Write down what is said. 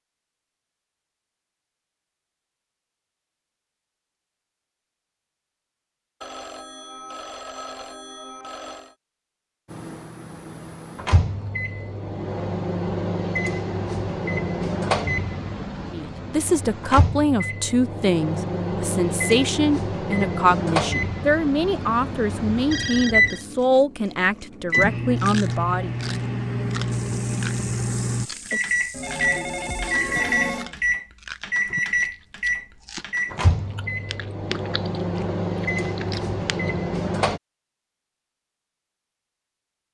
This is the coupling of two things, a sensation and a cognition. There are many authors who maintain that the soul can act directly on the body.